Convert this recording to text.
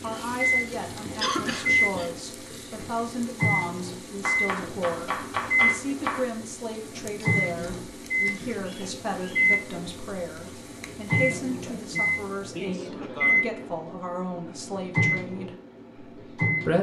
Our eyes are yet on Afric's shores. The 1,000 wrongs we still deplore. We see the grim slave trader there. We hear his fettered victim's prayer, and hasten to the sufferer's aid, forgetful of our own slave trade.